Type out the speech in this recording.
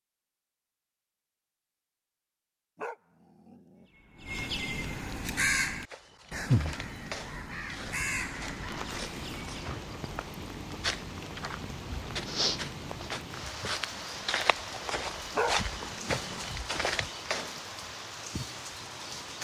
(no speech)